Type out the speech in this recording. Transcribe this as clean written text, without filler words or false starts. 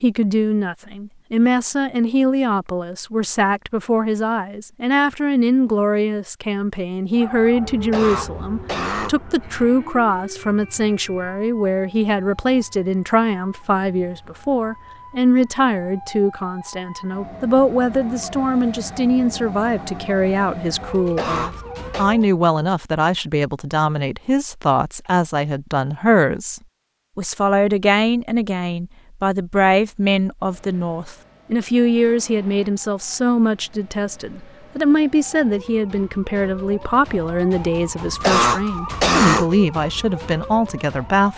He could do nothing. Emesa and Heliopolis were sacked before his eyes, and after an inglorious campaign he hurried to Jerusalem, took the true cross from its sanctuary where he had replaced it in triumph 5 years before, and retired to Constantinople. The boat weathered the storm, and Justinian survived to carry out his cruel oath. I knew well enough that I should be able to dominate his thoughts as I had done hers. Was followed again and again by the brave men of the north. In a few years he had made himself so much detested that it might be said that he had been comparatively popular in the days of his first reign. I believe I should have been altogether baffled.